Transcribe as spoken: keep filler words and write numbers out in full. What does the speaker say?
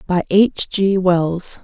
by H G Wells.